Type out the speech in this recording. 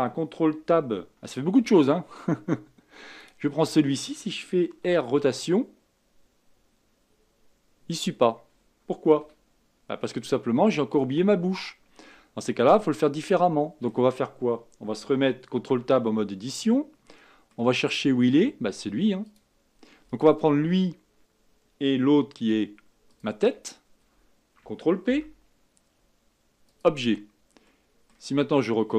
Un CTRL-Tab, ça fait beaucoup de choses, hein. Je prends celui-ci, si je fais R rotation, il ne suit pas. Pourquoi? Parce que tout simplement, j'ai courbillé ma bouche. Dans ces cas-là, il faut le faire différemment. Donc on va faire quoi? On va se remettre CTRL-Tab en mode édition. On va chercher où il est. C'est lui. Hein. Donc on va prendre lui et l'autre qui est ma tête. CTRL-P. Objet. Si maintenant je recommence,